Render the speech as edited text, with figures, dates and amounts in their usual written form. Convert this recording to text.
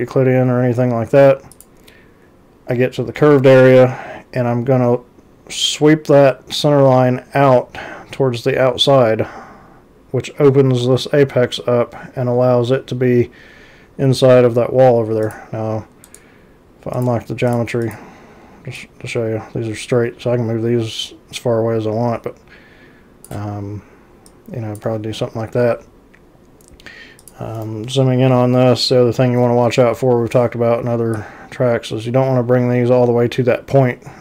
Euclidean or anything like that. I get to the curved area, and I'm going to sweep that center line out towards the outside, which opens this apex up and allows it to be inside of that wall over there. Now, if I unlock the geometry, just to show you, these are straight, so I can move these as far away as I want, but you know, probably do something like that. Zooming in on this, the other thing you want to watch out for, we've talked about in other tracks, is you don't want to bring these all the way to that point